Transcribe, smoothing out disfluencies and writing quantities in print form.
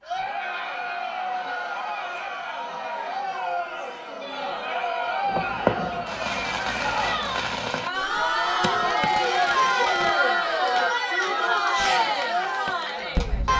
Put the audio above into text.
(no speech)